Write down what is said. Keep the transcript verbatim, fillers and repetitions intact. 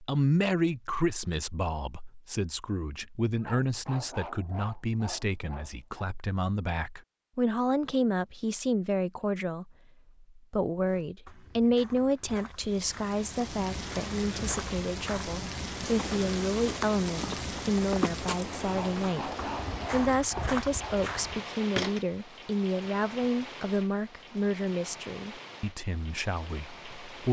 "A Merry Christmas, Bob," said Scrooge, with an earnestness that could not be mistaken, as he clapped him on the back. When Holland came up he seemed very cordial, but worried, and made no attempt to disguise the fact that he anticipated trouble with the unruly element in Mona by Saturday night. And thus Quintus Oakes became the leader in the unraveling of the Mark murder mystery. Eat him, shall we?